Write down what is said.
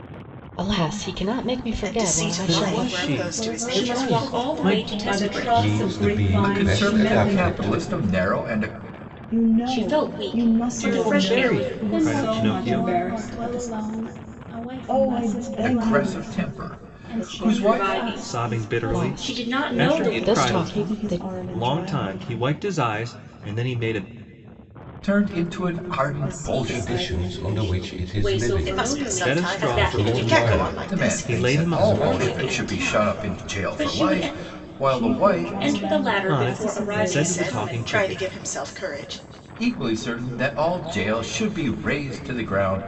Alas, he cannot make me forget what I shall. She must walk all the way to Grapevine. Could serve as a capitalist of narrow and she felt weak. You must the fresh air. So much embarrassed. An aggressive temper. Whose wife? Sobbing bitterly. She did not know after he had cried a long time, he wiped his eyes, and then he made a turned into an ardent bullshit. Conditions under which it is living. It must be some time of that. You can't go on like this. He laid him all bullshit should be shut up into jail for life, while the wife entered the ladder before arriving. Trying to give himself courage. Equally certain that all jails should be razed to the ground